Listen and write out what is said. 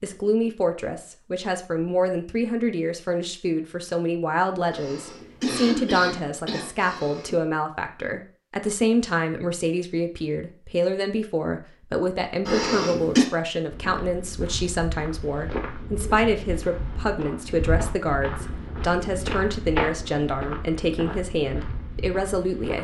This gloomy fortress, which has for more than 300 years furnished food for so many wild legends, seemed to Dantes like a scaffold to a malefactor. At the same time, Mercedes reappeared, paler than before, but with that imperturbable expression of countenance which she sometimes wore. In spite of his repugnance to address the guards, Dantes turned to the nearest gendarme, and taking his hand, irresolutely at